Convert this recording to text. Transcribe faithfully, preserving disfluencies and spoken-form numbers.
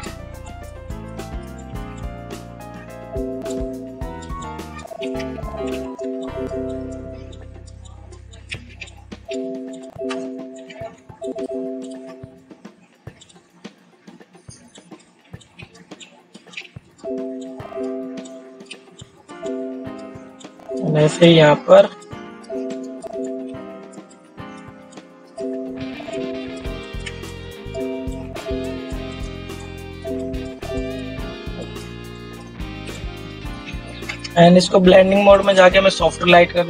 ऐसे यहाँ पर एंड इसको ब्लेंडिंग मोड में जाके मैं सॉफ्ट लाइट कर